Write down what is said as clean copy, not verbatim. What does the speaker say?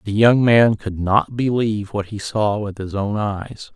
The young man could not believe what he saw with his own eyes.